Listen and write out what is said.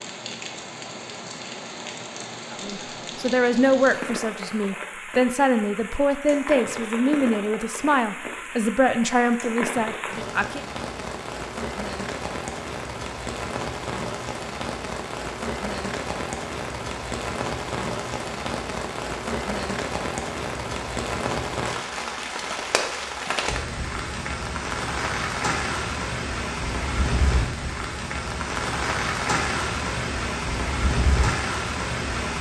So there was no work for such as me. Then suddenly the poor thin face was illuminated with a smile, as the Breton triumphantly said, "I can't."